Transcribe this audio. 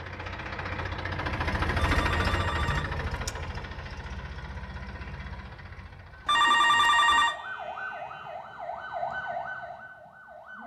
(no speech)